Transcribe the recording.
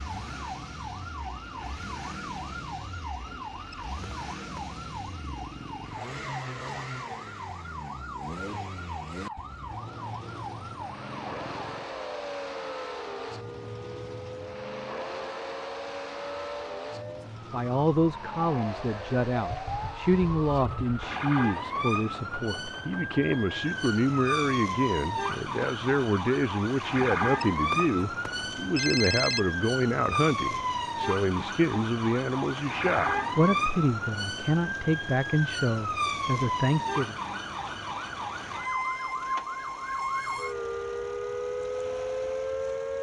By all those columns that jut out, shooting aloft in sheaves for their support. He became a supernumerary again, and as there were days in which he had nothing to do, he was in the habit of going out hunting, selling the skins of the animals he shot. What a pity that I cannot take back and show as a thanksgiving.